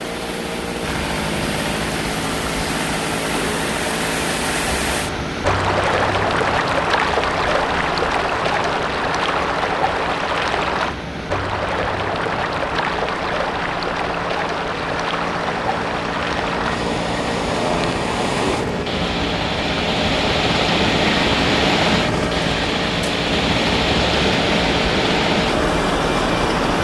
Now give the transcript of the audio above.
(no speech)